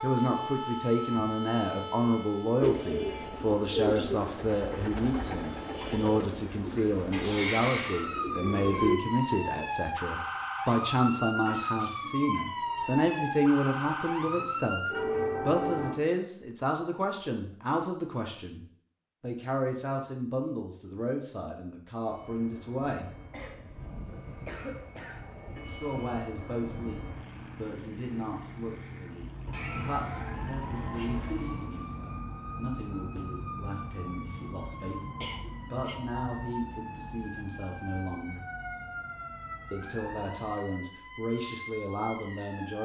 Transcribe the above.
who has not quickly taken on an air of honourable loyalty for the sheriff's officer who meets him, in order to conceal an illegality that may have been committed, etc. By chance I might have seen him, then everything would have happened of itself. But as it is, it's out of the question, out of the question. They carry it out in bundles to the roadside and the cart brings it away. He saw where his boat leaked, but he did not look for the leak, perhaps purposely deceiving himself. Nothing would be left him if he lost faith, but now he could deceive himself no longer, until their tyrant graciously allowed them their majority